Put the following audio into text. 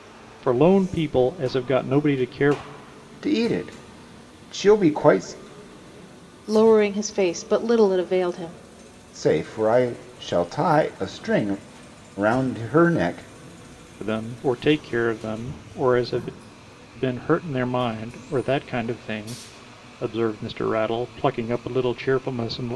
For lone people, as I've got nobody to care for. To eat it. She'll be quite... Lowering his face, but little it availed him. Safe, for I shall tie a string round her neck. Them, or take care of them, or as if it had been hurting their mind, or that kind of thing, observed Mr. Rattle, plucking up a little cheerfulness